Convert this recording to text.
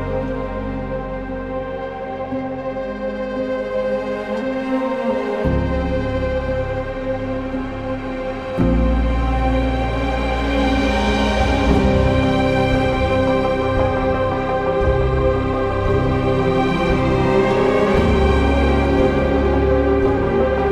(no speech)